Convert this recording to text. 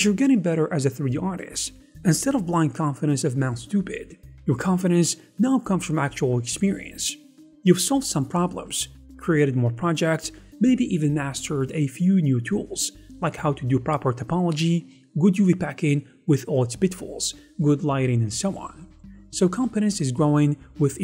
You're getting better as a 3D artist. Instead of blind confidence of Mount Stupid, your confidence now comes from actual experience. You've solved some problems, created more projects, maybe even mastered a few new tools, like how to do proper topology, good UV packing with all its pitfalls, good lighting, and so on. So confidence is growing with